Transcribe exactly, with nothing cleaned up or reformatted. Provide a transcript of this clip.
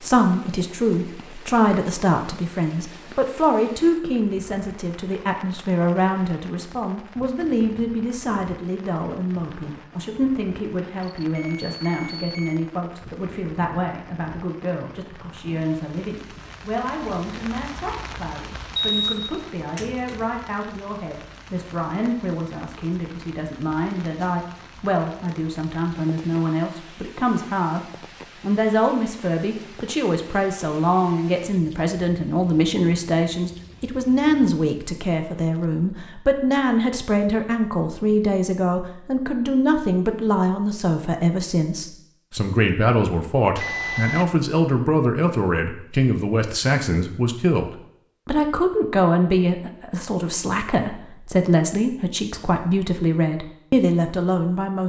Some, it is true, tried at the start to be friends, but Florrie, too keenly sensitive to the atmosphere around her to respond, was believed to be decidedly dull and mopey. I shouldn't think it would help you any just now to get in any folks that would feel that way about a good girl just because she earns her living. Well, I won't, and that's up, Cloudy, so you can put the idea right out of your head. There's Brian, we always ask him because he doesn't mind, and I, well, I do sometimes when there's no one else, but it comes hard. And there's old Miss Furby, but she always prays so long and gets in the president and all the missionary stations. It was Nan's week to care for their room, but Nan had sprained her ankle three days ago and could do nothing but lie on the sofa ever since. Some great battles were fought, and Alfred's elder brother Ethelred, king of the West Saxons, was killed. But I couldn't go and be a, a sort of slacker, said Leslie, her cheeks quite beautifully red, nearly left alone by most